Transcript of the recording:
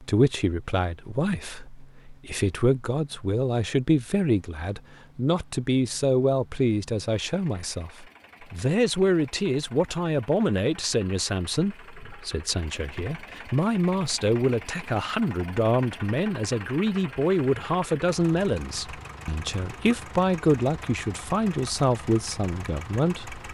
To which he replied, "Wife, if it were God's will, I should be very glad not to be so well pleased as I show myself." "There's where it is what I abominate, Señor Samson," said Sancho here. "My master will attack 100 armed men as a greedy boy would 6 melons. Sancho, if by good luck you should find yourself with some government,